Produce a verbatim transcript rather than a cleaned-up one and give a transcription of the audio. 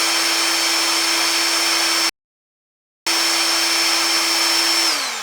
(no speech)